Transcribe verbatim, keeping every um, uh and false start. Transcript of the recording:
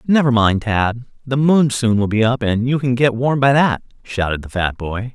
"Never mind, Tad. The moon soon will be up and you can get warm by that," shouted the fat boy.